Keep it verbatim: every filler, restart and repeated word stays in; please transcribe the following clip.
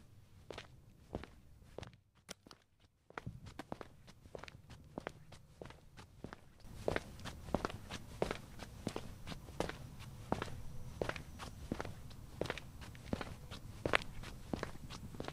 (no speech)